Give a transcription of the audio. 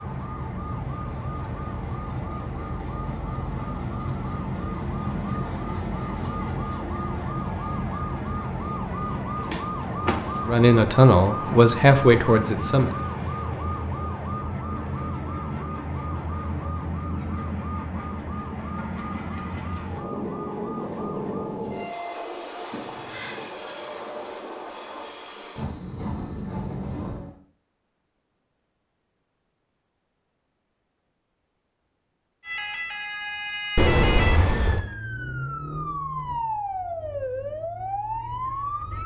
Run in a tunnel was halfway towards its summit.